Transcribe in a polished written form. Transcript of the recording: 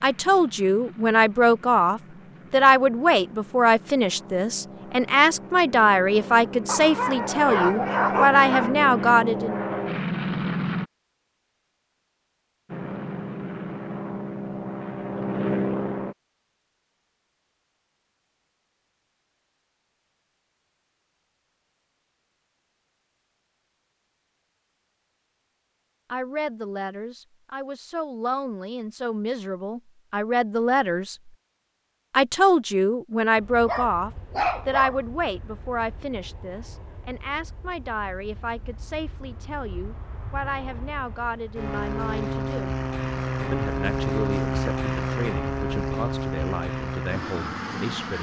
I told you, when I broke off, that I would wait before I finished this and asked my diary if I could safely tell you what I have now got it in. I read the letters. I was so lonely and so miserable. I read the letters. I told you, when I broke off, that I would wait before I finished this and asked my diary if I could safely tell you what I have now got it in my mind to do. And have naturally accepted the training which imparts to their life and to their home a spirit